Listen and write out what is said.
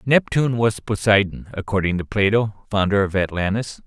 Neptune was Poseidon, according to Plato, founder of Atlantis.